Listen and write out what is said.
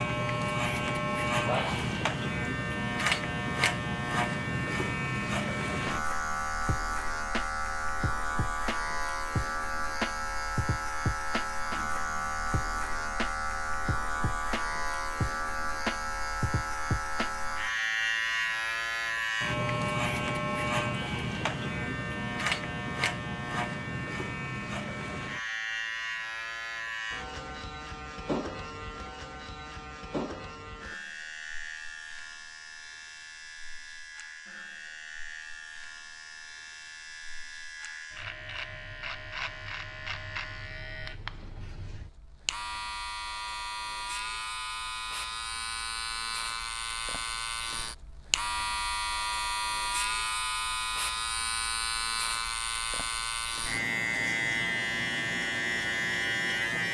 (no speech)